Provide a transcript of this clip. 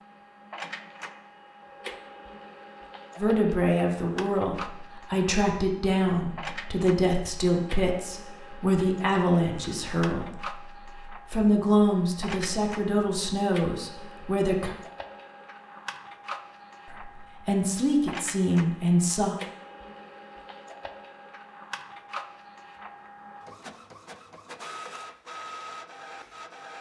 Vertebrae of the world, I tracked it down to the death-stilled pits where the avalanches hurl. From the gloams to the sacerdotal snows where the and sleek it seemed and soft.